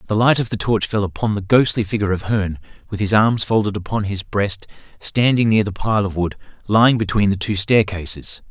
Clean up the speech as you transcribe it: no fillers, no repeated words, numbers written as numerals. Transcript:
The light of the torch fell upon the ghostly figure of Hearn, with his arms folded upon his breast, standing near the pile of wood, lying between the two staircases.